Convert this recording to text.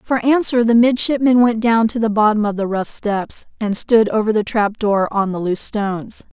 For answer, the midshipman went down to the bottom of the rough steps and stood over the trapdoor on the loose stones.